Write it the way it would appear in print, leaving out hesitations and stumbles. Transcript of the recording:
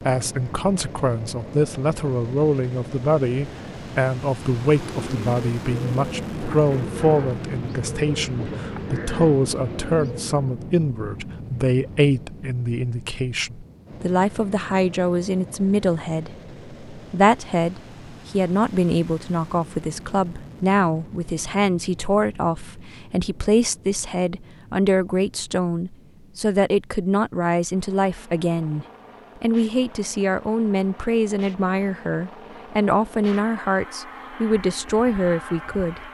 as a consequence of this lateral rolling of the body and of the weight of the body being much thrown forward in gestation, the toes are turned somewhat inward. They aid in the indication. The life of the Hydra was in its middle head. That head he had not been able to knock off with his club. Now, with his hands, he tore it off, and he placed this head under a great stone so that it could not rise into life again. And we hate to see our own men praise and admire her, and often in our hearts we would destroy her if we could.